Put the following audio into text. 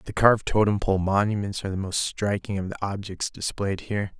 The carved totem pole monuments are the most striking of the objects displayed here.